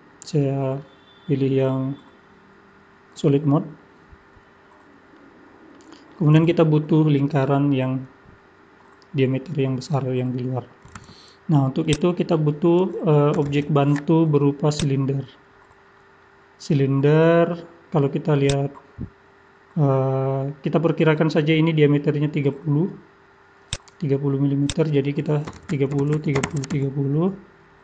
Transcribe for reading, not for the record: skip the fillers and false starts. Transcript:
Saya pilih yang solid mode. Kemudian kita butuh lingkaran yang diameter yang besar yang di luar. Nah, untuk itu kita butuh objek bantu berupa silinder. Silinder, kalau kita lihat, kita perkirakan saja ini diameternya 30 mm, jadi kita 30.